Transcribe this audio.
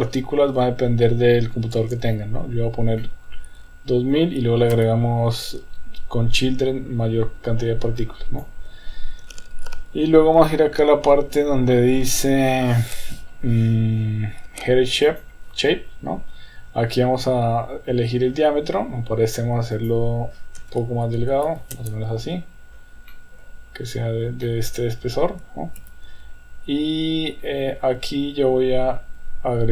partículas va a depender del computador que tengan, ¿no? Yo voy a poner 2000 y luego le agregamos con children mayor cantidad de partículas, ¿no? Y luego vamos a ir acá a la parte donde dice head shape, ¿no? Aquí vamos a elegir el diámetro. Me parece vamos a hacerlo un poco más delgado, más o menos así, que sea de este espesor, ¿no? Y aquí yo voy a agregar